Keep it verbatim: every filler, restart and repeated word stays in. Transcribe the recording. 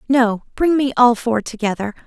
No, bring me all four together.